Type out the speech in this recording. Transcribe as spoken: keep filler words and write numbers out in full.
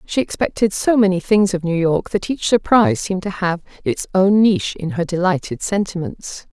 She expected so many things of New York that each surprise seemed to have its own niche in her delighted sentiments.